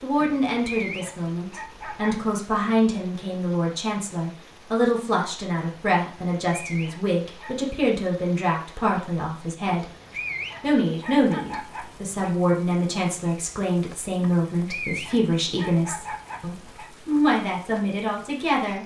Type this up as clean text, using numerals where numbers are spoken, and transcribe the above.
The warden entered at this moment, and close behind him came the Lord Chancellor, a little flushed and out of breath, and adjusting his wig, which appeared to have been dragged partly off his head. "No need, no need," the sub-warden and the Chancellor exclaimed at the same moment, with feverish eagerness. "Why, that's omitted altogether,"